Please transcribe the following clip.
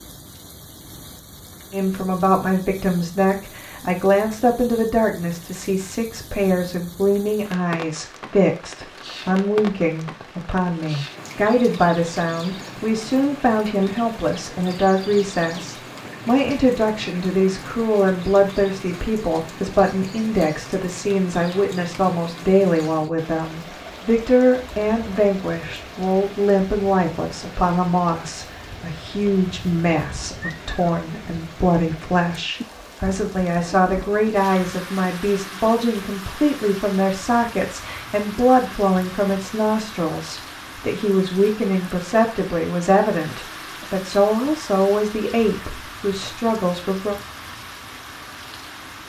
In from about my victim's neck, I glanced up into the darkness to see 6 pairs of gleaming eyes, fixed, unwinking, upon me. Guided by the sound, we soon found him helpless in a dark recess. My introduction to these cruel and bloodthirsty people is but an index to the scenes I witnessed almost daily while with them. Victor and vanquished rolled limp and lifeless upon the moss, a huge mass of torn and bloody flesh. Presently I saw the great eyes of my beast bulging completely from their sockets and blood flowing from its nostrils. That he was weakening perceptibly was evident, but so also was the ape, whose struggles were